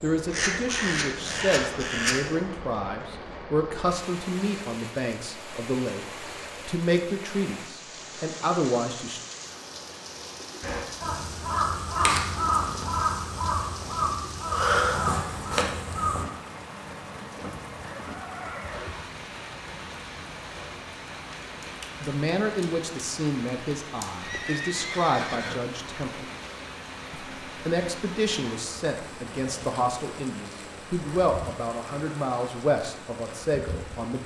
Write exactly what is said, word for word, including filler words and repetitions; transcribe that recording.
There is a tradition which says that the neighboring tribes were accustomed to meet on the banks of the lake to make their treaties and otherwise to The manner in which the scene met his eye is described by Judge Temple. An expedition was sent against the hostile Indians who dwelt about a hundred miles west of Otsego on the